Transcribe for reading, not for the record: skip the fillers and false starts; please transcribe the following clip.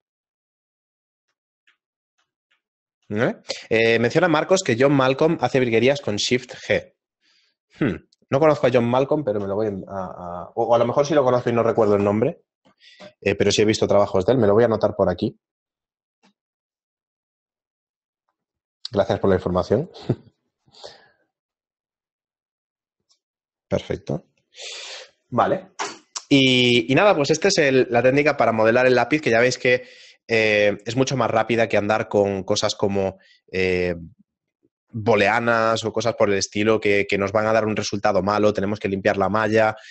Menciona Marcos que John Malcolm hace virguerías con Shift G. No conozco a John Malcolm, pero me lo voy o a lo mejor sí lo conozco y no recuerdo el nombre, pero sí he visto trabajos de él. Me lo voy a anotar por aquí. Gracias por la información. Perfecto. Vale. Y nada, pues esta es la técnica para modelar el lápiz, que ya veis que es mucho más rápida que andar con cosas como booleanas o cosas por el estilo que nos van a dar un resultado malo, tenemos que limpiar la malla,